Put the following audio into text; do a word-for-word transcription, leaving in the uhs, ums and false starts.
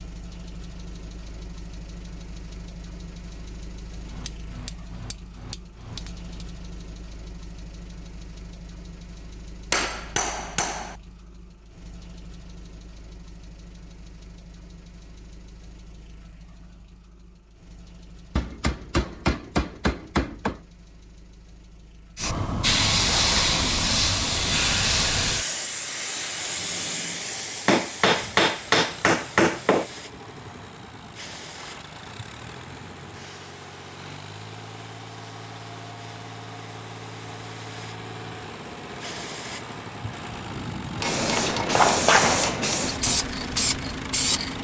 (no speech)